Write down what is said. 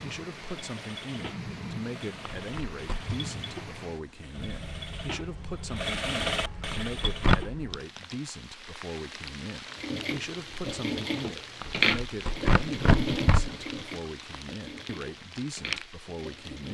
He should have put something in it to make it, at any rate, decent before we came in. He should have put something in it to make it, at any rate, decent before we came in. He should have put something in it to make it, at any rate, decent before we came in. Decent before we came in.